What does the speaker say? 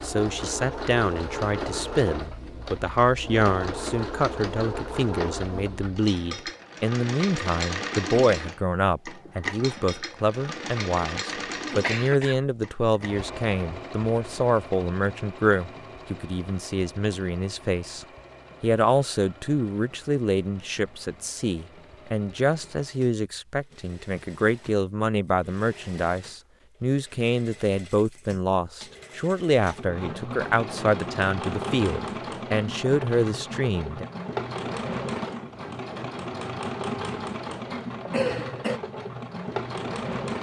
So she sat down and tried to spin, but the harsh yarn soon cut her delicate fingers and made them bleed. In the meantime, the boy had grown up, and he was both clever and wise. But the nearer the end of the 12 years came, the more sorrowful the merchant grew. You could even see his misery in his face. He had also 2 richly laden ships at sea, and just as he was expecting to make a great deal of money by the merchandise, news came that they had both been lost. Shortly after, he took her outside the town to the field, and showed her the stream.